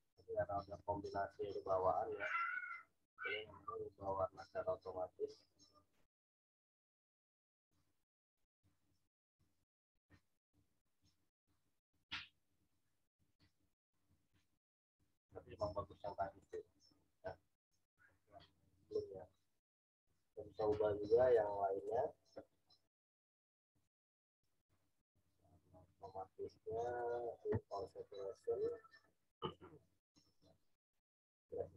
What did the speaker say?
Jadi ada kombinasi di bawaan ya. Ini ubah warna secara otomatis. Tapi memang bagus yang tadi itu. Ya. Ya. Kita bisa ubah juga yang lainnya. Otomatisnya default saturation.